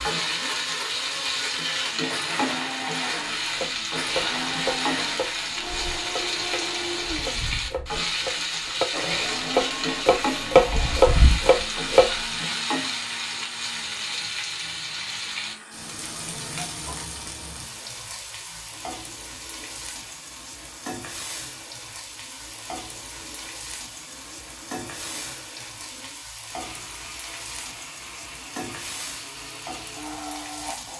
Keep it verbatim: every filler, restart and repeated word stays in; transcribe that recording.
(no speech)